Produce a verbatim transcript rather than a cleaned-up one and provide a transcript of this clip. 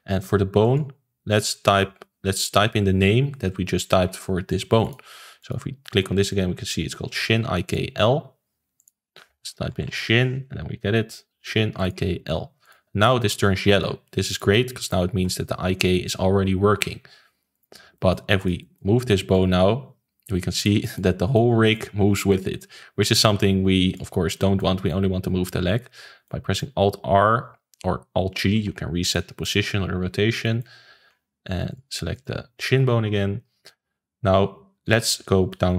And for the bone, let's type let's type in the name that we just typed for this bone. So if we click on this again, we can see it's called Shin I K L. Let's type in Shin, and then we get it, Shin I K L. Now this turns yellow. This is great because now it means that the I K is already working. But if we move this bone now, we can see that the whole rig moves with it, which is something we, of course, don't want. We only want to move the leg. By pressing Alt R or Alt G, you can reset the position or rotation and select the shin bone again. Now let's go down